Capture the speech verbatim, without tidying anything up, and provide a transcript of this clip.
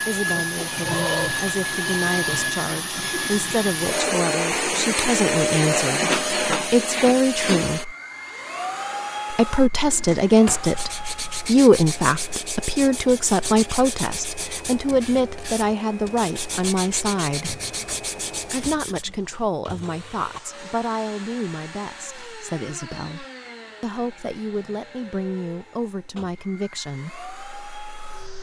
Isabel moved her hand as if to deny this charge, instead of which, however, she presently answered, "It's very true." I protested against it. You, in fact, appeared to accept my protest and to admit that I had the right on my side. "I've not much control of my thoughts, but I'll do my best," said Isabel. "The hope that you would let me bring you over to my conviction."